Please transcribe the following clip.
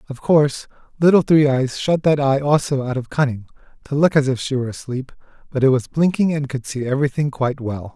Of course, Little Three Eyes shut that eye also out of cunning, to look as if she were asleep, but it was blinking and could see everything quite well.